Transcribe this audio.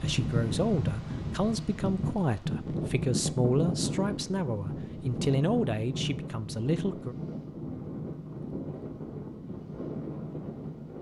As she grows older, colours become quieter, figures smaller, stripes narrower, until in old age she becomes a little